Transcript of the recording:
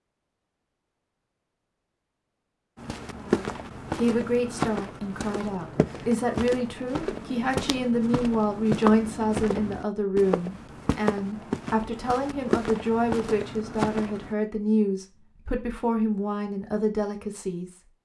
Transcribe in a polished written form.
gave a great start and cried out, "Is that really true?" Kihachi in the meanwhile rejoined Sazen in the other room, and, after telling him of the joy with which his daughter had heard the news, put before him wine and other delicacies.